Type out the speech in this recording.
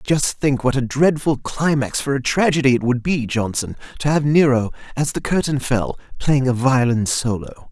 Just think what a dreadful climax for a tragedy it would be, Johnson, to have Nero, as the curtain fell, playing a violin solo.